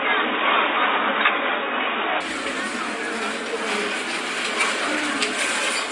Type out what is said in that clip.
(no speech)